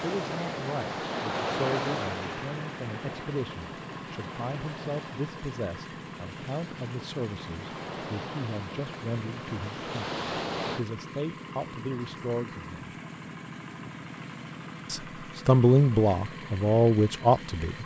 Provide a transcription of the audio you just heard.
It was not right that the soldier on returning from an expedition should find himself dispossessed on account of the services which he had just rendered to his country. His estate ought to be restored to him. Stumbling block of all which ought to be.